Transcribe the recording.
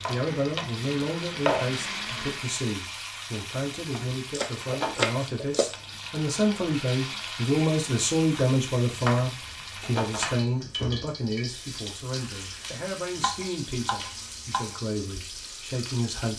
The yellow button will no longer replace the put to sea. The encounter was nearly put to flight by artifice, and the San Felipe was almost as sorely damaged by the fire she had sustained from the buccaneers before surrendering. "The harebrained scheme, Peter," he said gravely, shaking his hand